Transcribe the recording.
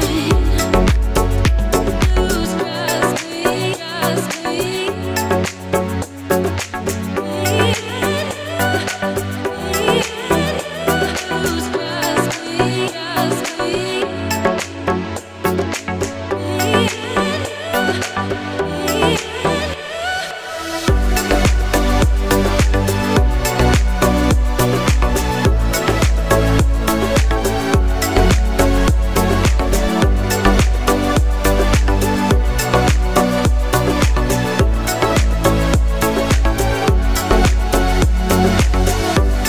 (no speech)